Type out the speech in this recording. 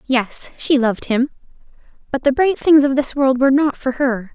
Yes, she loved him. But the bright things of this world were not for her.